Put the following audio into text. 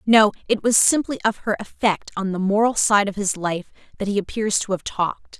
No, it was simply of her effect on the moral side of his life that he appears to have talked.